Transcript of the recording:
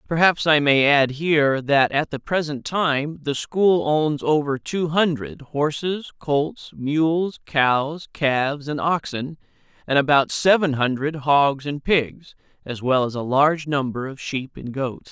Perhaps I may add here that at the present time, the school owns over 200 horses, colts, mules, cows, calves, and oxen, and about 700 hogs and pigs, as well as a large number of sheep and goats.